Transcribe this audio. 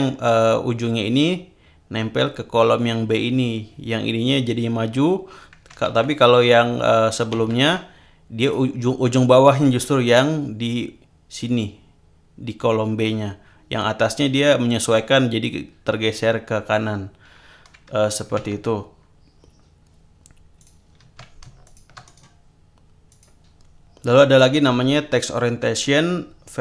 ujungnya ini nempel ke kolom yang B ini. Yang ininya jadinya maju. Tapi kalau yang sebelumnya dia ujung bawahnya justru yang di sini di kolom B-nya. Yang atasnya dia menyesuaikan jadi tergeser ke kanan. Seperti itu. Lalu ada lagi namanya text orientation